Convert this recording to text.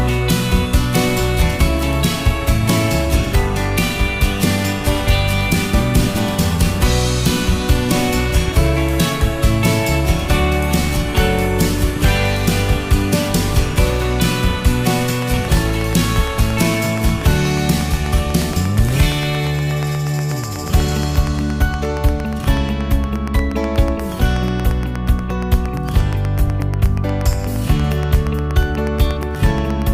(no speech)